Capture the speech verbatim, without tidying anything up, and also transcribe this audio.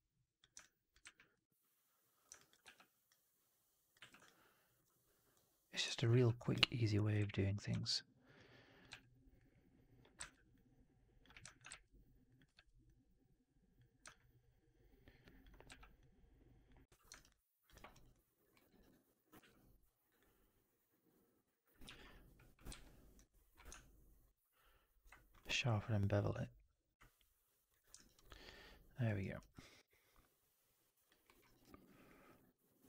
It's just a real quick, easy way of doing things. Sharpen and bevel it. There we go.